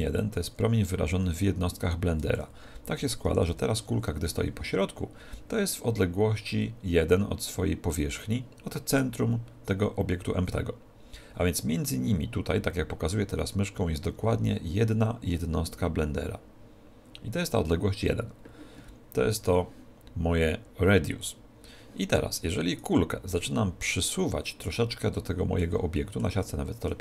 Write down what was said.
1 to jest promień wyrażony w jednostkach blendera. Tak się składa, że teraz kulka, gdy stoi po środku, to jest w odległości 1 od swojej powierzchni, od centrum tego obiektu emptego. A więc między nimi tutaj, tak jak pokazuję teraz myszką, jest dokładnie jedna jednostka blendera. I to jest ta odległość 1. To jest to moje radius. I teraz, jeżeli kulkę zaczynam przysuwać troszeczkę do tego mojego obiektu, na siatce nawet to lepiej